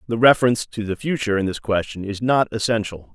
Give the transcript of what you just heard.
The reference to the future in this question is not essential.